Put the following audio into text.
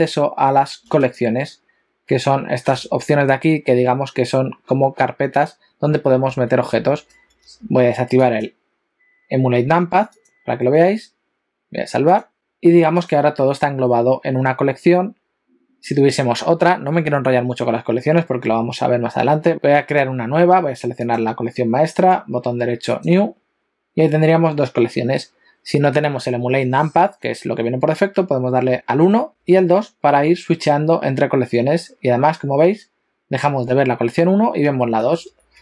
acceso a las colecciones, que son estas opciones de aquí, que digamos que son como carpetas donde podemos meter objetos. Voy a desactivar el Emulate Numpad para que lo veáis. Voy a salvar y digamos que ahora todo está englobado en una colección. Si tuviésemos otra, no me quiero enrollar mucho con las colecciones porque lo vamos a ver más adelante. Voy a crear una nueva, voy a seleccionar la colección maestra, botón derecho New y ahí tendríamos dos colecciones. Si no tenemos el Emulate Numpad, que es lo que viene por defecto, podemos darle al 1 y al 2 para ir switchando entre colecciones. Y además, como veis, dejamos de ver la colección 1 y vemos la 2.